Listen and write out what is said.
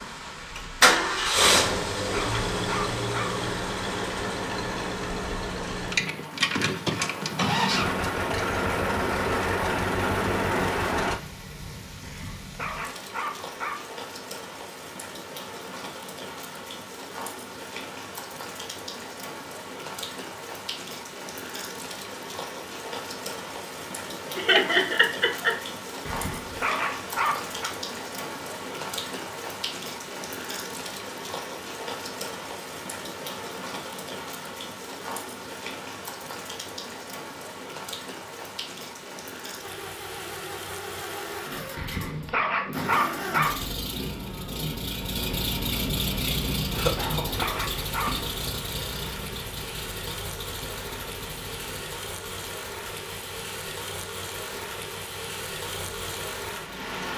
(no speech)